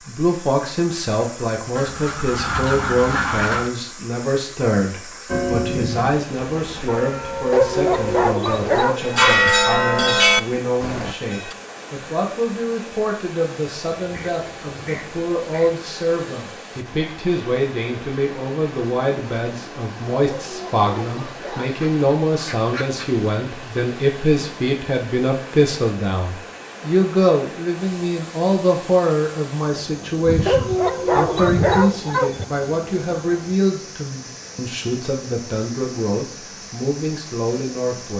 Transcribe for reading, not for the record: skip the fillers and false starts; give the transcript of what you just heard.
Blue Fox himself, like most of his full-grown fellows, never stirred, but his eyes never swerved for a second from the approach of that ominous winnowing shape. "But what will be reported of the sudden death of the poor old servant?" He picked his way daintily over the wide beds of moist sphagnum, making no more sound as he went than if his feet had been of thistledown. "You go, leaving me in all the horror of my situation, after increasing it by what you have revealed to me." Shoots of the tundra growth, moving slowly northward.